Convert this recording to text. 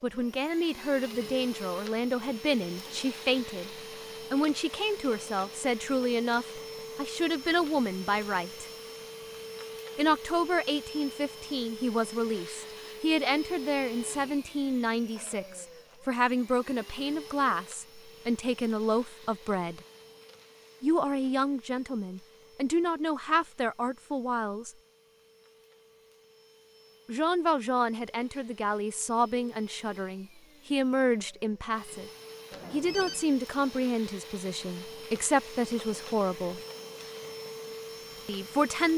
But when Ganymede heard of the danger Orlando had been in, she fainted, and when she came to herself, said truly enough, "I should have been a woman by right." In October 1815, he was released. He had entered there in 1796 for having broken a pane of glass and taken a loaf of bread. "You are a young gentleman, and do not know half their artful wiles." Jean Valjean had entered the galleys sobbing and shuddering. He emerged impassive. He did not seem to comprehend his position, except that it was horrible. For 10